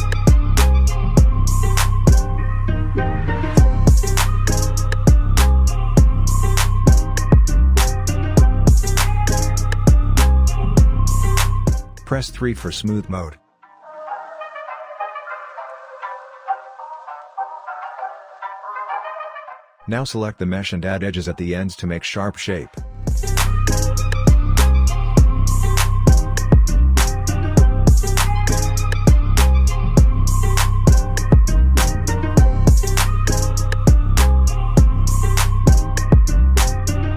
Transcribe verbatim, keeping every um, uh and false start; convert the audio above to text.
Press three for smooth mode. Now select the mesh and add edges at the ends to make sharp shape.